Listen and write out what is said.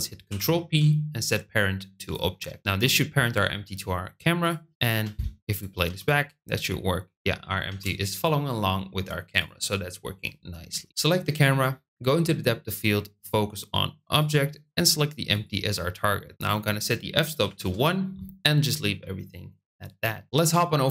hit Control-P and set parent to object. Now this should parent our empty to our camera. And if we play this back, that should work. Yeah, our empty is following along with our camera. So that's working nicely. Select the camera, go into the depth of field, focus on object, and select the empty as our target. Now I'm going to set the f-stop to 1 and just leave everything at that. Let's hop on over